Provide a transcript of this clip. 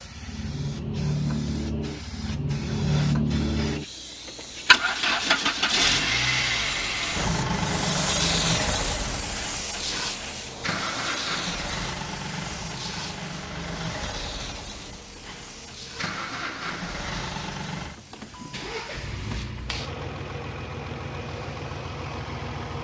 (no speech)